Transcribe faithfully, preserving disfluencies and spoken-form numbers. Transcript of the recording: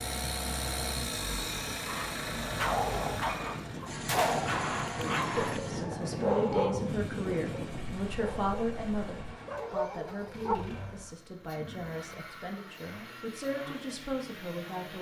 Since those early days of her career, in which her father and mother thought that her beauty, assisted by a generous expenditure, would serve to dispose of her without